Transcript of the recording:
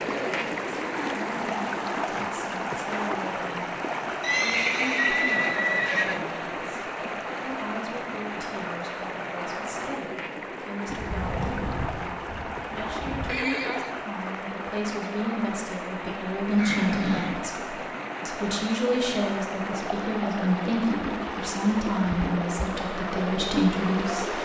It's and you can walk without heavy bags. Our guides were clear tillers while the boys would skate, and Mr. Bell kept talking. As she returned across the pond, the place was reinvested with the old enchanted light, which usually shows that the speaker has been thinking for some time on the subject that they wish to introduce.